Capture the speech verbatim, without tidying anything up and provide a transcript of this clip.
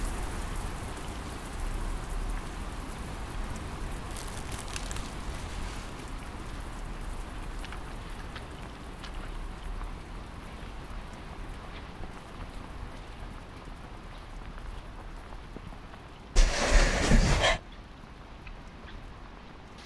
(no speech)